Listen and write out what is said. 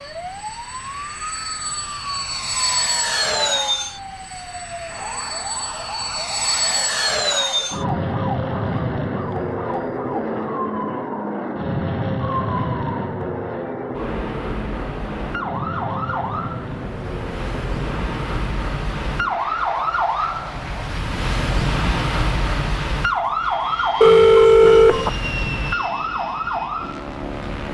(no speech)